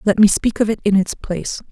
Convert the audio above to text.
Let me speak of it in its place.